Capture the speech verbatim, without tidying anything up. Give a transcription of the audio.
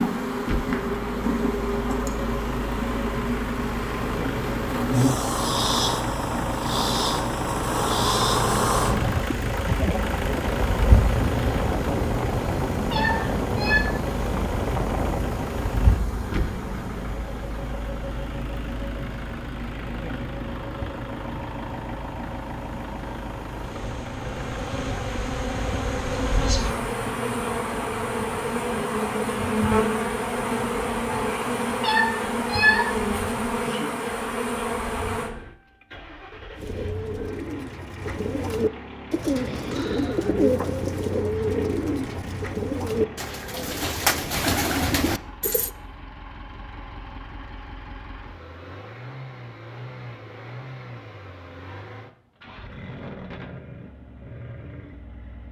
(no speech)